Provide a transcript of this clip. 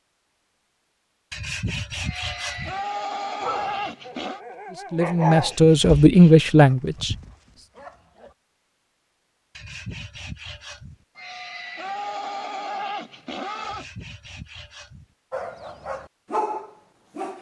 Living masters of the English language.